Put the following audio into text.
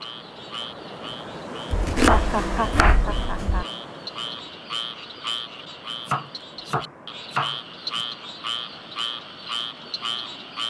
(no speech)